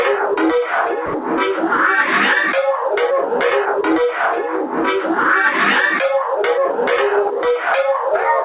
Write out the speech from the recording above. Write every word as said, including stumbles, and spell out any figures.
(no speech)